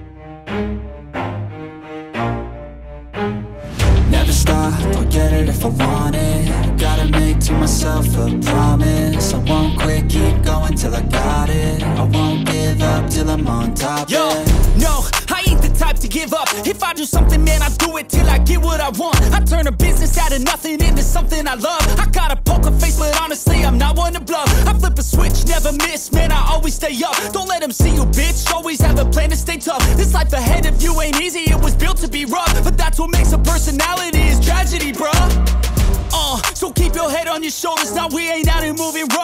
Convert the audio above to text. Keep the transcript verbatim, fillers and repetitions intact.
Never stop, I'll get it if I want it. Gotta make to myself a promise. I won't quit, keep going till I got it. I won't give up till I'm on top. Yo, yeah. No, I ain't the type to give up. If I do something, man, I do it till I get what I want. I turn a business out of nothing into something I love. I got a poker face, but honestly, I'm not one to bluff. I flip a switch, never miss, man, I always stay up. Don't let them see you, bitch, always have a plan to stay tough. This life ahead of you ain't easy, it was built to be rough. But that's what makes a personality, is tragedy, bruh. Uh, so keep your head on your shoulders, now we ain't out and moving rough.